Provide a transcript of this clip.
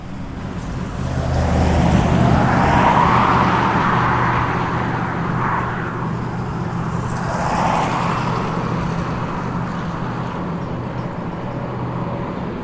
(no speech)